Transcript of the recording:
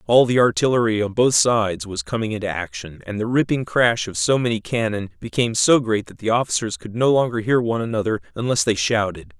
All the artillery on both sides was coming into action, and the ripping crash of so many cannon became so great that the officers could no longer hear one another unless they shouted.